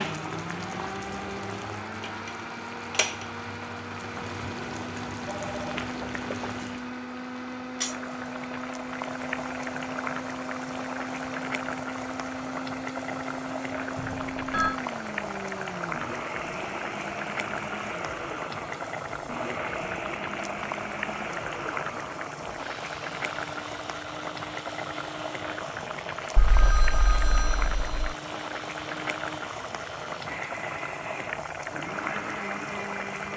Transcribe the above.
(no speech)